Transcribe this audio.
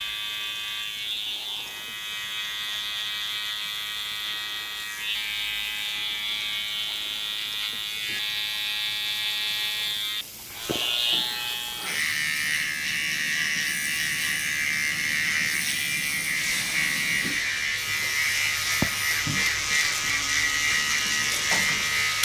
(no speech)